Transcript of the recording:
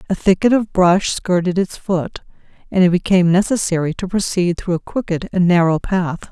A thicket of brush skirted its foot, and it became necessary to proceed through a crooked and narrow path.